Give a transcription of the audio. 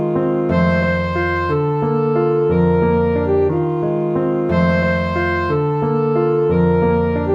(no speech)